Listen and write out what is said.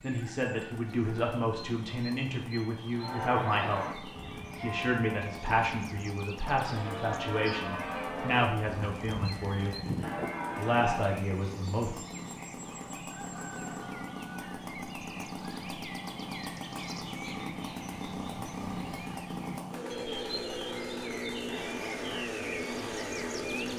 Then he said that he would do his utmost to obtain an interview with you without my help. He assured me that his passion for you was a passing infatuation. Now he has no feeling for you. The last idea was the most...